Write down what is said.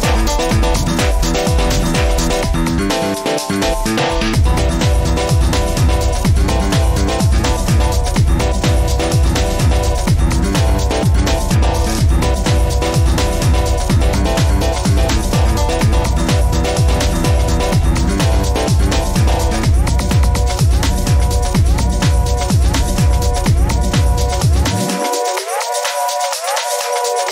(no speech)